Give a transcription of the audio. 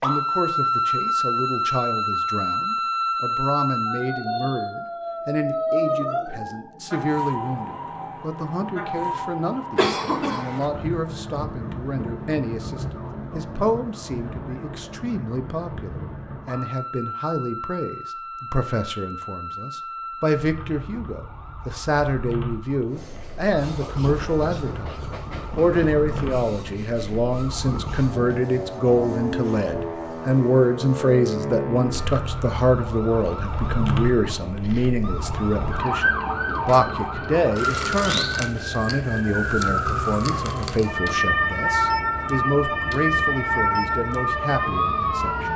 In the course of the chase, a little child is drowned, a Brahmin maiden murdered, and an aged peasant severely wounded. But the hunter cares for none of these things, and will not hear of stopping to render any assistance. His poems seem to be extremely popular, and have been highly praised, the professor informs us, by Victor Hugo, the Saturday Review, and the Commercial Advertiser. Ordinary theology has long since converted its gold into lead, and words and phrases that once touched the heart of the world have become wearisome and meaningless through repetition. Bacchic Day is charming, and the sonnet on the open-air performance of the Faithful Shepherdess is most gracefully phrased and most happy in conception.